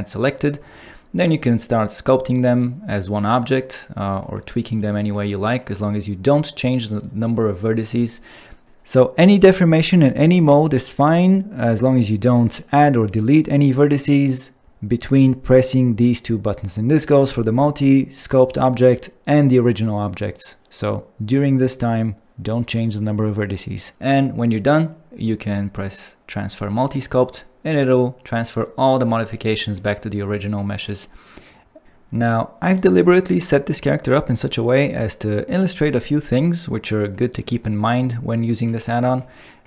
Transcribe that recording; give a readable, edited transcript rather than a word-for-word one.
selected. Then you can start sculpting them as one object or tweaking them any way you like, as long as you don't change the number of vertices. So any deformation in any mode is fine, as long as you don't add or delete any vertices between pressing these two buttons. And this goes for the multi-sculpt object and the original objects. So during this time, don't change the number of vertices. And when you're done, you can press transfer multi-sculpt and it'll transfer all the modifications back to the original meshes. Now, I've deliberately set this character up in such a way as to illustrate a few things which are good to keep in mind when using this add-on.